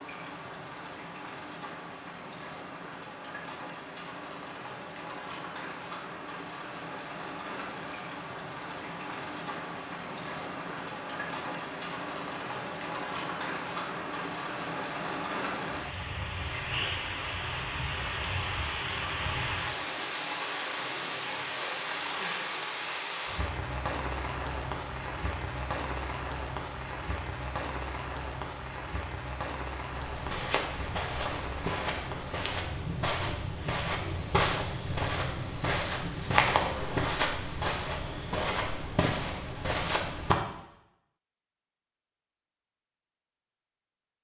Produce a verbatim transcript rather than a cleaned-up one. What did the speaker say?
(no speech)